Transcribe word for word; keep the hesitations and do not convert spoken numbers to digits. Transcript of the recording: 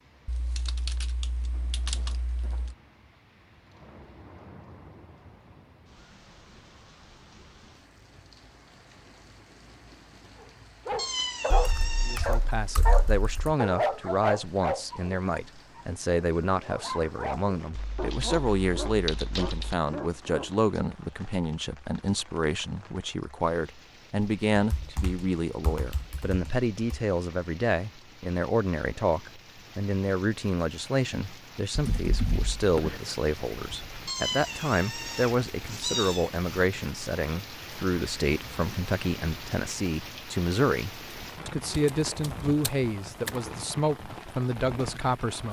So passive, they were strong enough to rise once in their might and say they would not have slavery among them. It was several years later that Lincoln found with Judge Logan the companionship and inspiration which he required, and began to be really a lawyer. But in the petty details of every day, in their ordinary talk, and in their routine legislation, their sympathies were still with the slaveholders. At that time, there was a considerable emigration setting through the state from Kentucky and Tennessee to Missouri. Could see a distant blue haze that was the smoke from the Douglas copper smoke.